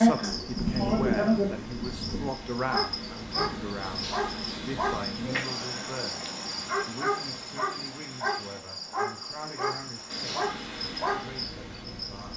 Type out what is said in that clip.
sudden he became aware that he was flopped around and flopped around, bit by innumerable birds. The waiting silky wings, however, and crowding around his face,